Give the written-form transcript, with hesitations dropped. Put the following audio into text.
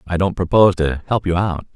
I don't propose to help you out.